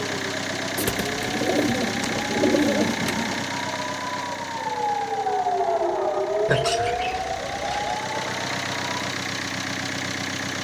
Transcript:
Excellent.